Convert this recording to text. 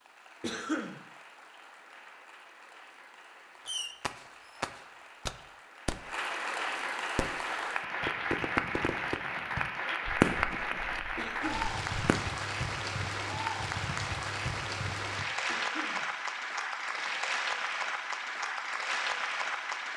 (no speech)